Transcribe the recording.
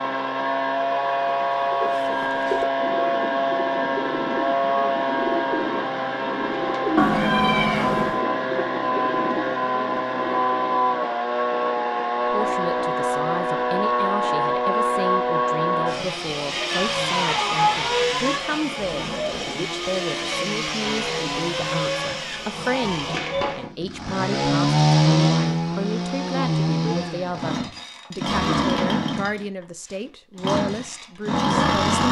Proportionate to the size of any owl she had ever seen or dreamed of before, both sides shouted, "Who comes there?" To which there was a simultaneous and eager answer, "A friend," and each party passed its own way, only too glad to be rid of the other. Decapitator, guardian of the state, royalist, Brutus,